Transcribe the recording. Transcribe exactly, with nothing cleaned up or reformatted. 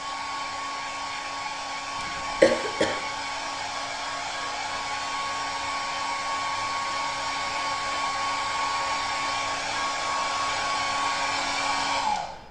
(no speech)